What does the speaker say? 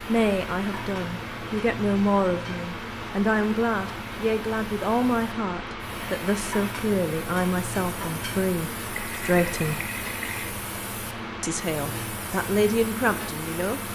Nay, I have done, you get no more of me, and I am glad, yea glad with all my heart, that thus so clearly I myself am free. Drayton. Mrs. Hale, that lady in Crampton, you know,